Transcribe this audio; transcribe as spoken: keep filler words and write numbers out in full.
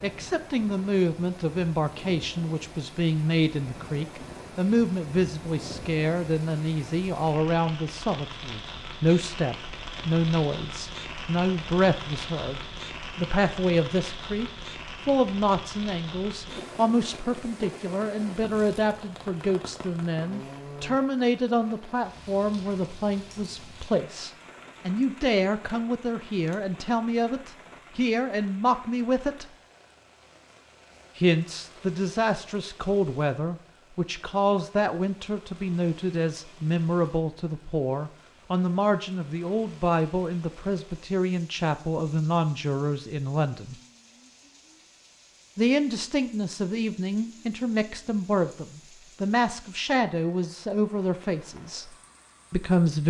Excepting the movement of embarkation which was being made in the creek, a movement visibly scared and uneasy all around the solitude. No step, no noise, no breath was heard. The pathway of this creek, full of knots and angles, almost perpendicular and better adapted for goats than men, terminated on the platform where the plank was placed. And you dare come with her here and tell me of it? Here, and mock me with it? Hence the disastrous cold weather, which caused that winter to be noted as memorable to the poor, on the margin of the old Bible in the Presbyterian chapel of the Nonjurors in London. The indistinctness of evening intermixed and blurred them. The mask of shadow was over their faces. Becomes